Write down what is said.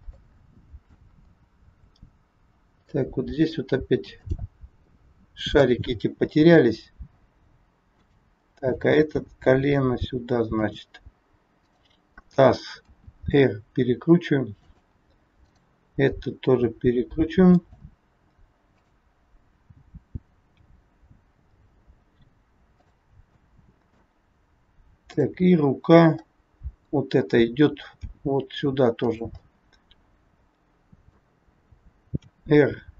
Так, вот здесь вот опять шарики эти потерялись. Так, а этот колено сюда, значит. Таз R перекручиваем. Это тоже перекручиваем. Так, и рука вот это идет вот сюда тоже. R